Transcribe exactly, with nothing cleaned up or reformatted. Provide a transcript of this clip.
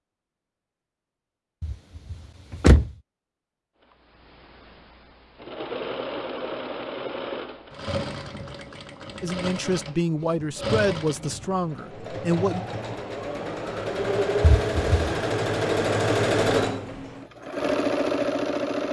His interest being wider spread was the stronger, and what